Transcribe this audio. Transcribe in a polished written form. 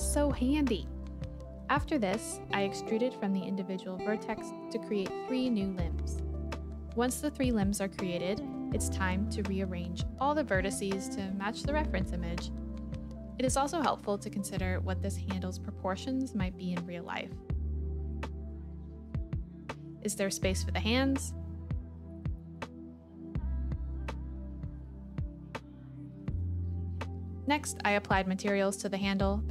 So handy! After this, I extruded from the individual vertex to create 3 new limbs. Once the 3 limbs are created, it's time to rearrange all the vertices to match the reference image. It is also helpful to consider what this handle's proportions might be in real life. Is there space for the hands? Next, I applied materials to the handle